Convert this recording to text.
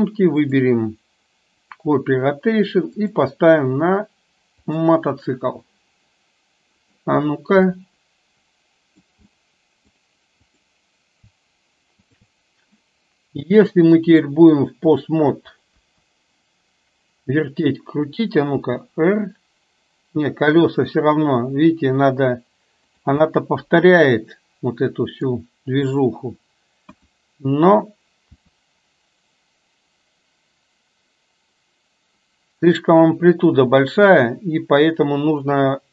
Выберем Copy Rotation и поставим на мотоцикл. А ну-ка. Если мы теперь будем в PostMod вертеть, крутить, а ну-ка, R. Не, колеса все равно, видите, надо, она-то повторяет вот эту всю движуху. Но слишком амплитуда большая, и поэтому нужно